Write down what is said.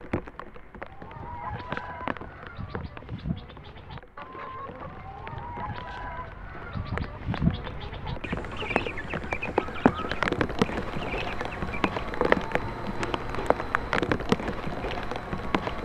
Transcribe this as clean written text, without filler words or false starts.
(no speech)